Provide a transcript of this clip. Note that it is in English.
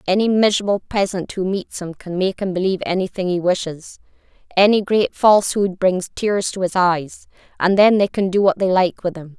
Any miserable peasant who meets him can make him believe anything he wishes. Any great falsehood brings tears to his eyes, and then they can do what they like with him.